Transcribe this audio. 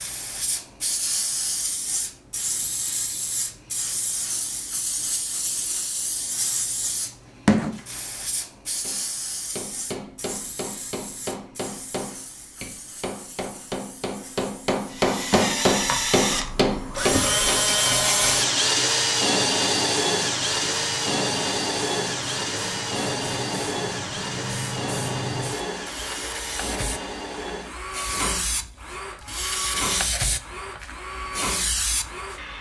(no speech)